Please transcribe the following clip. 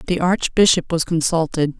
The Archbishop was consulted.